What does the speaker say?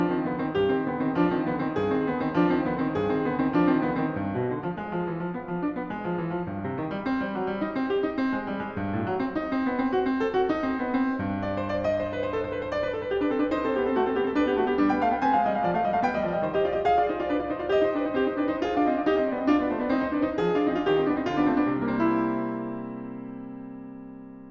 (no speech)